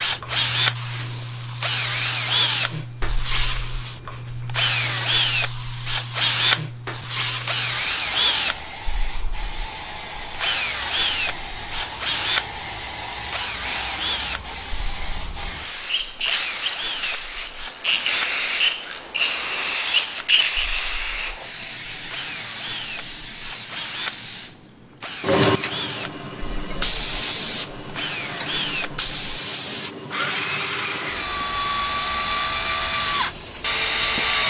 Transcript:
(no speech)